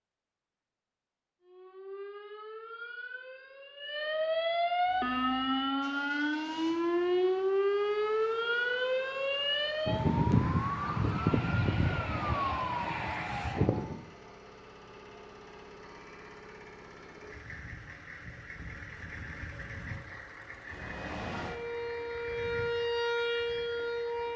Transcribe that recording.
(no speech)